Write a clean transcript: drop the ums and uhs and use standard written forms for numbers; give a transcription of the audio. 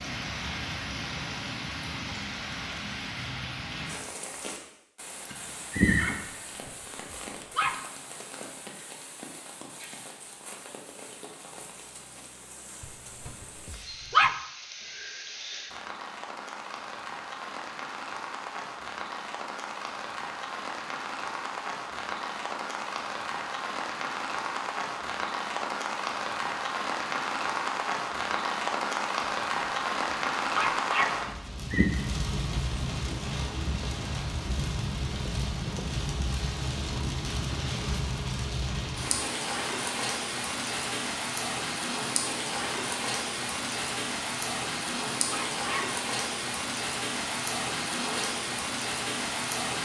(no speech)